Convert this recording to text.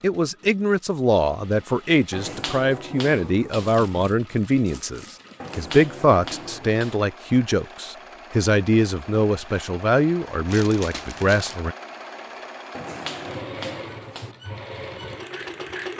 It was ignorance of law that for ages deprived humanity of our modern conveniences. His big thoughts stand like huge oaks. His ideas of no especial value are merely like the grass around.